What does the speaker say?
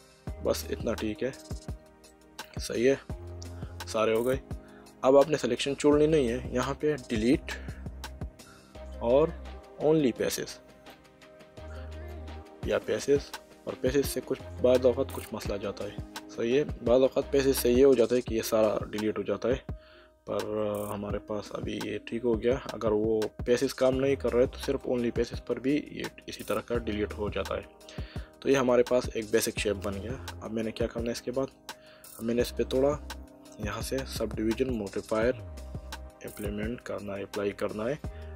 बस इतना ठीक है, सही है, सारे हो गए। अब आपने सिलेक्शन छोड़नी नहीं है, यहाँ पे डिलीट और ओनली पैसेज या पैसेज, और पैसेज से कुछ बाद वक़्त कुछ मसला जाता है, सही है। बाद वक़्त पैसेज से ये हो जाता है कि ये सारा डिलीट हो जाता है, पर हमारे पास अभी ये ठीक हो गया। अगर वो पैसेज काम नहीं कर रहे तो सिर्फ ओनली पैसेज पर भी ये इसी तरह का डिलीट हो जाता है। तो ये हमारे पास एक बेसिक शेप बन गया। अब मैंने क्या करना है इसके बाद, मैंने इस पर तोड़ा, यहाँ से सब डिवीज़न मल्टीप्लायर इम्प्लीमेंट करना है, अप्लाई करना है।